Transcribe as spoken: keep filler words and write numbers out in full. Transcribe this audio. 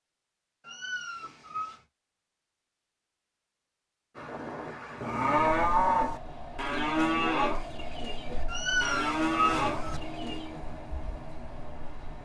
(no speech)